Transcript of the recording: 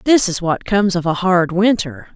This is what comes of a hard winter.